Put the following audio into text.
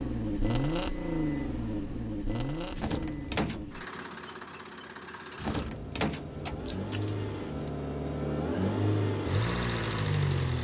(no speech)